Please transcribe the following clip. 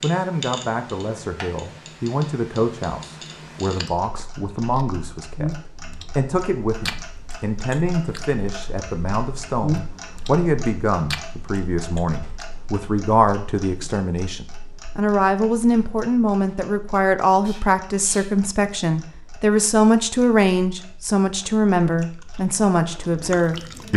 When Adam got back to Lesser Hill, he went to the coach house, where the box with the mongoose was kept, and took it with him, intending to finish at the mound of stone what he had begun the previous morning, with regard to the extermination. An arrival was an important moment that required all who practiced circumspection. There was so much to arrange, so much to remember, and so much to observe.